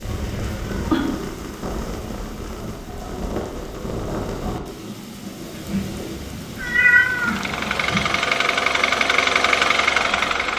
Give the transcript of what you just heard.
(no speech)